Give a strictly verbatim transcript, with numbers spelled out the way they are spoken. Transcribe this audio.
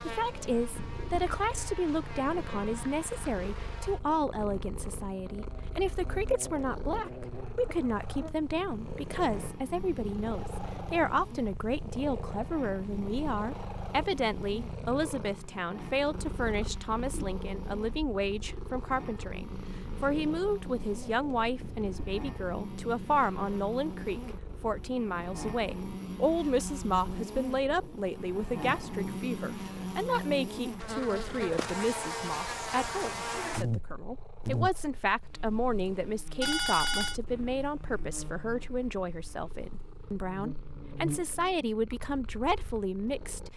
The fact is that a class to be looked down upon is necessary to all elegant society, and if the crickets were not black, we could not keep them down, because, as everybody knows, they are often a great deal cleverer than we are. Evidently, Elizabethtown failed to furnish Thomas Lincoln a living wage from carpentering, for he moved with his young wife and his baby girl to a farm on Nolan Creek, fourteen miles away. Old Missus Moth has been laid up lately with a gastric fever, and that may keep two or three of the Missus Moths at home, said the Colonel. It was, in fact, a morning that Miss Katy thought must have been made on purpose for her to enjoy herself in. Brown, and society would become dreadfully mixed